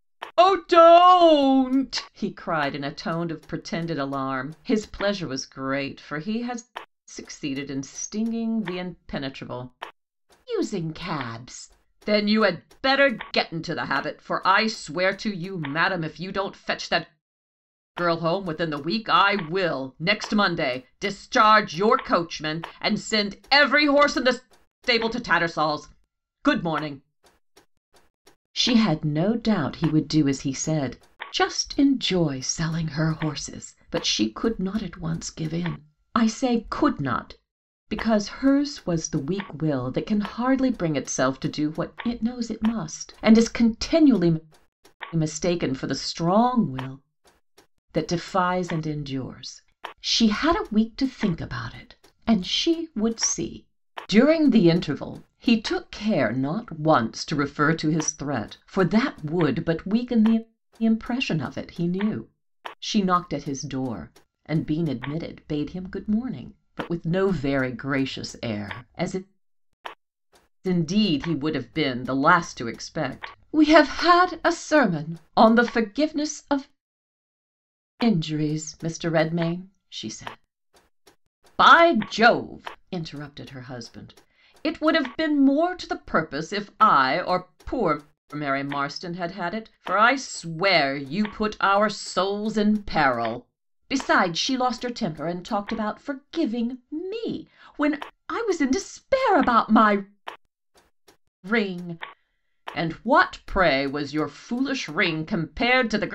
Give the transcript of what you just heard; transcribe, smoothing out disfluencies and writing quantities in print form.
"Oh, don't!" he cried in a tone of pretended alarm. His pleasure was great, for he had succeeded in stinging the impenetrable. "Using cabs!" "Then you had better get into the habit, for I swear to you, madam, if you don't fetch that girl home within the week, I will, next Monday, discharge your coachman and send every horse in the stable to Tattersall's. Good morning." She had no doubt he would do as he said, just enjoy selling her horses, but she could not at once give in. I say could not, because hers was the weak will that can hardly bring itself to do what it knows it must, and is continually mistaken for the strong will that defies and endures. She had a week to think about it, and she would see. During the interval, he took care not once to refer to his threat, for that would but weaken the impression of it, he knew. She knocked at his door, and being admitted, bade him good morning, but with no very gracious air, as if indeed he would have been the last to expect. "We have had a sermon on the forgiveness of injuries, Mr. Redmain," she said. "By Jove!" interrupted her husband. "It would have been more to the purpose if I or poor Mary Marston had had it, for I swear you put our souls in peril." "Besides, she lost her temper and talked about forgiving me, when I was in despair about my ring." "And what, pray, was your foolish ring compared to the